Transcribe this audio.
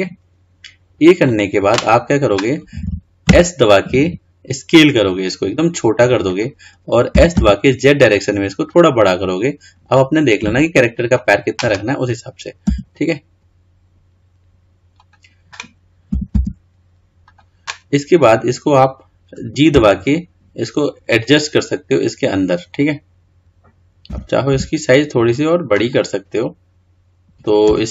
है। ये करने के बाद आप क्या करोगे, S दबा के स्केल करोगे, इसको एकदम छोटा कर दोगे और S दबा के Z डायरेक्शन में इसको थोड़ा बड़ा करोगे। अब अपने देख लेना कि कैरेक्टर का पैर कितना रखना है उस हिसाब से, ठीक है। इसके बाद इसको आप G दबा के इसको एडजस्ट कर सकते हो इसके अंदर, ठीक है। अब चाहो इसकी साइज थोड़ी सी और बड़ी कर सकते हो, तो